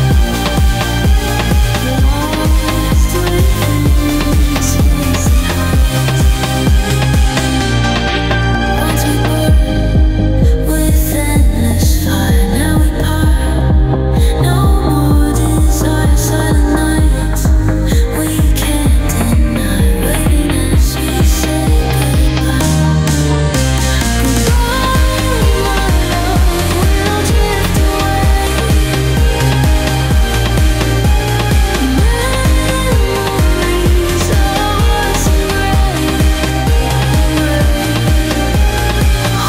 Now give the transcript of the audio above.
(no speech)